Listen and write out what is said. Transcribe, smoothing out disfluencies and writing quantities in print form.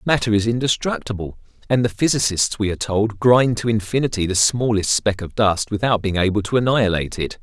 Matter is indestructible, and the physicists, we are told, grind to infinity the smallest speck of dust without being able to annihilate it.